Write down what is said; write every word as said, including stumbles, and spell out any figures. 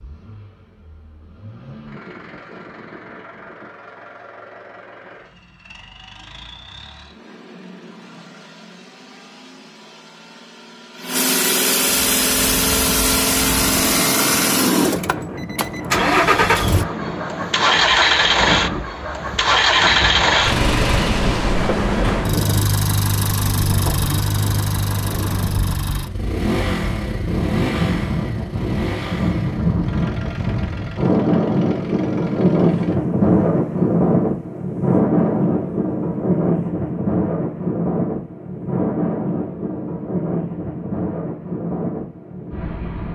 (no speech)